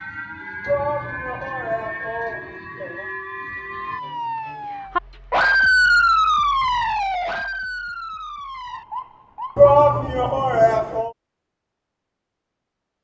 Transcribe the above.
Drop your asshole.